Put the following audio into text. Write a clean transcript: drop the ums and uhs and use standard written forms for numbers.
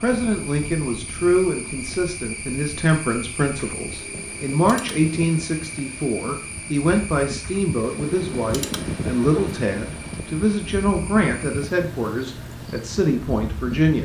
President Lincoln was true and consistent in his temperance principles. In March 1864, he went by steamboat with his wife and little Tad to visit General Grant at his headquarters at City Point, Virginia.